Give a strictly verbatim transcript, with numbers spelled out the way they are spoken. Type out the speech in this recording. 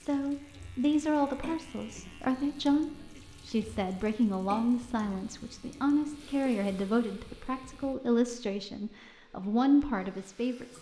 So, these are all the parcels, are they, John? She said, breaking a long silence which the honest carrier had devoted to the practical illustration of one part of his favorite